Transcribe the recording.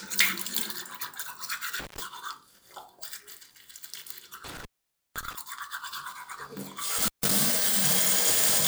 (no speech)